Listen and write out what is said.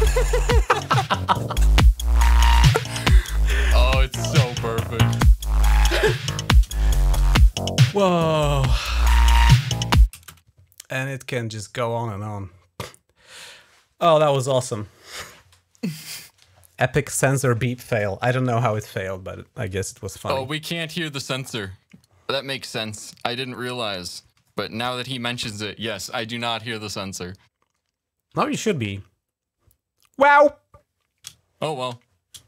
Oh, it's so perfect. Whoa. And it can just go on and on. Oh, that was awesome. Epic sensor beep fail. I don't know how it failed, but I guess it was funny. Oh, we can't hear the sensor. That makes sense. I didn't realize. But now that he mentions it, yes, I do not hear the sensor. No, you should be. Wow. Oh, well.